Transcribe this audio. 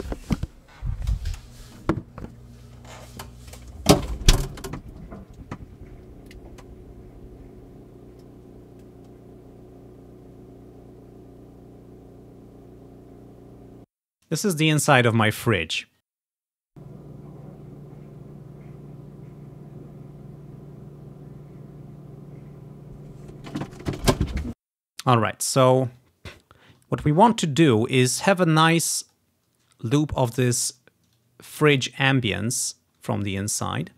This is the inside of my fridge. Alright, so what we want to do is have a nice loop of this fridge ambience from the inside.